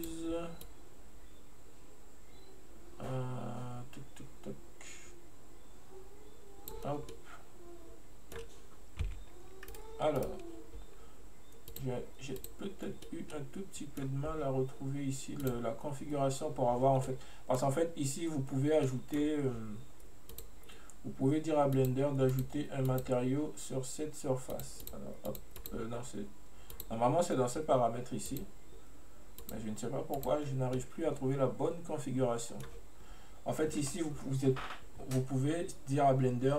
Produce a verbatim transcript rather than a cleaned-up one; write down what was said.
Uh, tuk, tuk, tuk. Hop. Alors, j'ai peut-être eu un tout petit peu de mal à retrouver ici le, la configuration pour avoir en fait, parce qu'en fait ici vous pouvez ajouter, euh, vous pouvez dire à Blender d'ajouter un matériau sur cette surface. Alors, hop, euh, non, c'est normalement c'est dans ces paramètres ici, mais je ne sais pas pourquoi je n'arrive plus à trouver la bonne configuration. En fait ici vous, vous, êtes, vous pouvez dire à Blender